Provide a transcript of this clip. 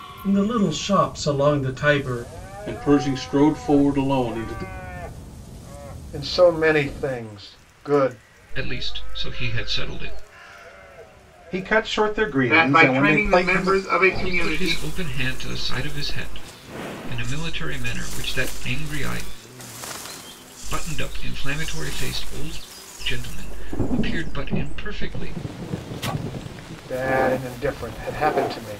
in the little shops along the Tiber. And Pershing strode forward alone into the... In so many things, good. At least, so he had settled it. He cut short their greetings, that by training the members of a community... He put his open hand to the side of his head, in a military manner which that angry-eyed, buttoned-up, inflammatory-faced old gentleman appeared but imperfectly. Bad and indifferent had happened to me.